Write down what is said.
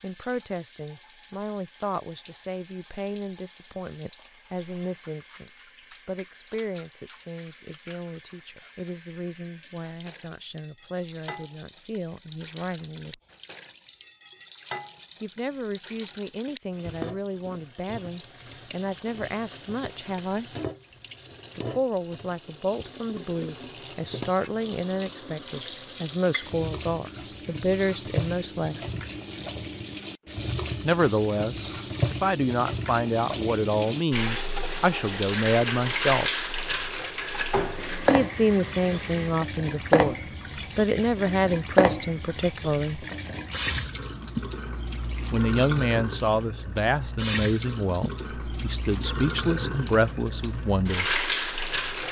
In protesting, my only thought was to save you pain and disappointment, as in this instance. But experience, it seems, is the only teacher. It is the reason why I have not shown a pleasure I did not feel in his writing in it. You've never refused me anything that I really wanted badly, and I've never asked much, have I? The quarrel was like a bolt from the blue, as startling and unexpected as most quarrels are, the bitterest and most lasting. Nevertheless, if I do not find out what it all means, I shall go mad myself. He had seen the same thing often before, but it never had impressed him particularly. When the young man saw this vast and amazing wealth, he stood speechless and breathless with wonder.